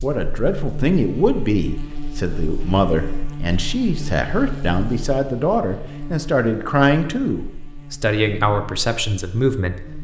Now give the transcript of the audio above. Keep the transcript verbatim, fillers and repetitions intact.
"What a dreadful thing it would be," said the mother, and she sat her down beside the daughter and started crying too. Studying our perceptions of movement,